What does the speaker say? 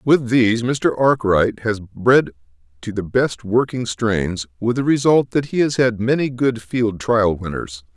With these, Mr. Arkwright has bred to the best working strains, with the result that he has had many good field trial winners.